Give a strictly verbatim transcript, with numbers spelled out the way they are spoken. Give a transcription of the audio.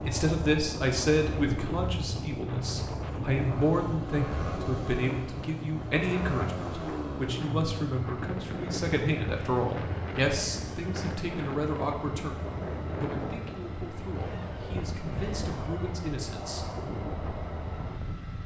Instead of this, I said with conscious feebleness, "I am more than thankful to have been able to give you any encouragement, which you must remember comes from me second hand, after all. Yes, things have taken a rather awkward turn, but we think you will pull through all right. He is convinced of Reuben's innocence."